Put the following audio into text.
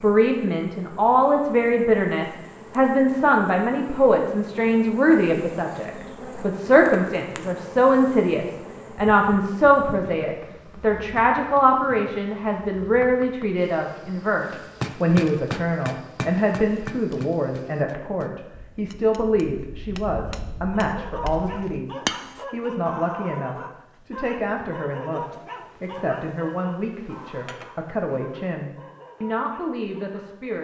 Bereavement, in all its varied bitterness, has been sung by many poets in strains worthy of the subject, but circumstances are so insidious, and often so prosaic, that their tragical operation has been rarely treated of in verse. When he was a colonel, and had been through the wars and at court, he still believed she was a match for all the beauties. He was not lucky enough to take after her in looks, except in her one weak feature, a cutaway chin. I do not believe that the spirit